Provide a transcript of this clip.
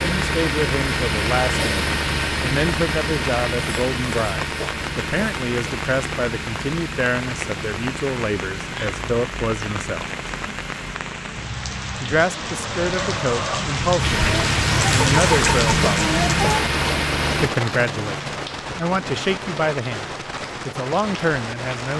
He stayed with him till the last minute, and then took up his job at the Golden Bride, apparently as depressed by the continued barrenness of their mutual labors as Philip was himself. He grasped the skirt of the coat impulsively, and another girl followed to congratulate. I want to shake you by the hand. It's a long turn that has no